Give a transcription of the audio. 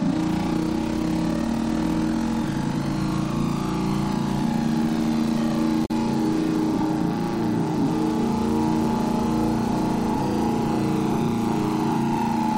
(no speech)